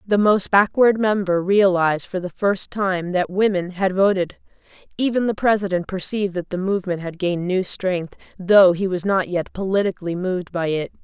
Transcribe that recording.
The most backward member realized for the first time that women had voted. Even the president perceived that the movement had gained new strength, though he was not yet politically moved by it.